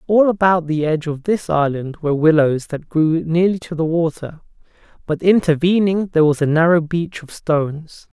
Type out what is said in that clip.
All about the edge of this island were willows that grew nearly to the water, but intervening there was a narrow beach of stones.